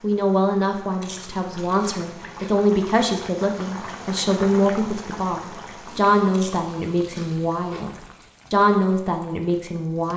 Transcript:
We know well enough why Mrs. Tubbs wants her. It's only because she's good looking, and she'll bring more people to the bar. John knows that, and it makes him wild.